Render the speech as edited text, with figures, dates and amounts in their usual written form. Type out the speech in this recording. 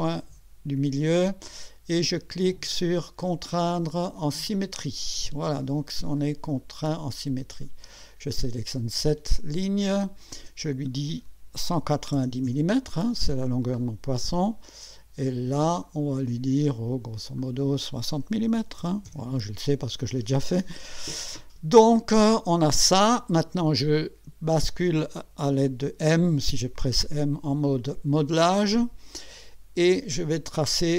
point du milieu et je clique sur contraindre en symétrie. Voilà, donc on est contraint en symétrie. Je sélectionne cette ligne, je lui dis 190 mm, hein, c'est la longueur de mon poisson, et là on va lui dire grosso modo 60 mm, hein. Voilà, je le sais parce que je l'ai déjà fait. Donc on a ça. Maintenant je bascule à l'aide de M, si je presse M en mode modelage, et je vais tracer